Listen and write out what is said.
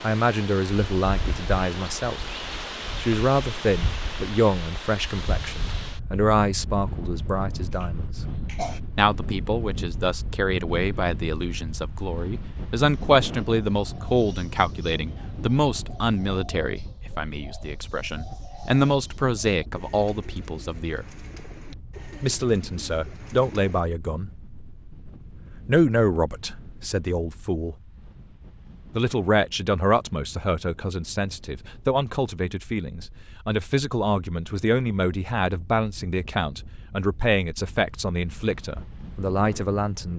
I imagined her as little likely to die as myself. She was rather thin, but young and fresh-complexioned, and her eyes sparkled as bright as diamonds. Now the people, which is thus carried away by the illusions of glory, is unquestionably the most cold and calculating, the most unmilitary, if I may use the expression, and the most prosaic of all the peoples of the earth. Mr. Linton, sir, don't lay by your gun. No, Robert, said the old fool. The little wretch had done her utmost to hurt her cousin's sensitive, though uncultivated feelings, and a physical argument was the only mode he had of balancing the account and repaying its effects on the inflictor. The light of a lantern